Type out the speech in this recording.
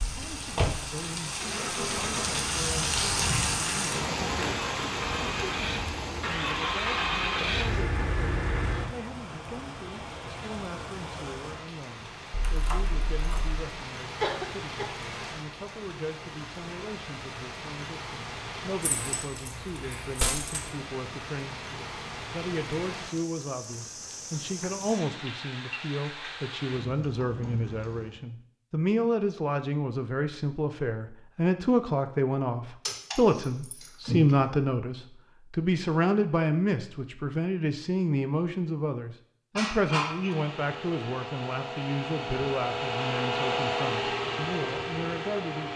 couple were judged to be some relations of his from a distance. Nobody who opposing Sue did bring recent people at the training school. That he adored Sue was obvious, and she could almost be seen to feel that she was undeserving in his adoration. The meal at his lodging was a very simple affair, and at 2 o'clock they went off. Phillotson seemed not to notice, to be surrounded by a mist which prevented his seeing the emotions of others. And presently he went back to his work and laughed the usual bitter laugh as the man so confronted. And they regarded each